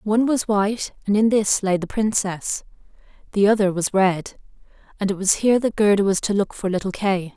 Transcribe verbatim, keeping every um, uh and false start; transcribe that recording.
One was white, and in this lay the princess. The other was red, and it was here that Gerda was to look for little Kay.